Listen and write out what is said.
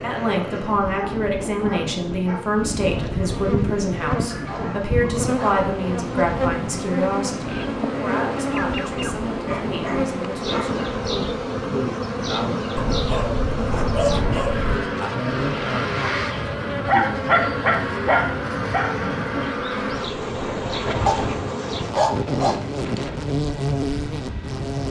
At length, upon accurate examination, the infirm state of his wooden prison house appeared to supply the means of gratifying his curiosity, for at the spot which was somewhat complete was able to